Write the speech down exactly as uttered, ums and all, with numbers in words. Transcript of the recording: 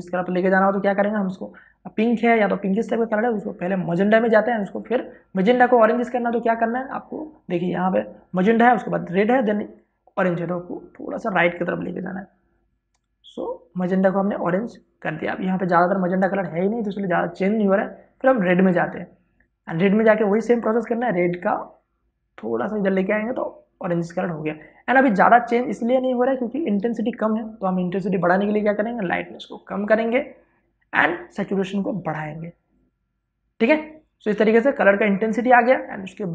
तरफ लेके जाना हो तो क्या करेंगे हम उसको, पिंक है या तो पिंकिश टाइप का कलर है उसको पहले मजेंडा में जाते हैं, उसको फिर मजेंडा को ऑरेंज करना तो क्या करना है आपको, देखिए यहाँ पे मजेंडा है, उसके बाद रेड है, देन ऑरेंज है, तो आपको थोड़ा सा राइट की तरफ लेके जाना है। सो मजेंडा को हमने ऑरेंज कर दिया। अब यहाँ पे ज़्यादातर मजेंडा कलर है ही नहीं तो इसलिए ज़्यादा चेंज नहीं हो रहा है, फिर हम रेड में जाते हैं एंड रेड में जाके वही सेम प्रोसेस करना है, रेड का थोड़ा सा इधर लेके आएंगे तो ऑरेंज कलर हो गया। एंड अभी ज़्यादा चेंज इसलिए नहीं हो रहा है क्योंकि इंटेंसिटी कम है, तो हम इंटेंसिटी बढ़ाने के लिए क्या करेंगे, लाइटनेस को कम करेंगे एंड सैचुरेशन को बढ़ाएंगे, ठीक है। सो इस तरीके से कलर का इंटेंसिटी आ गया एंड उसके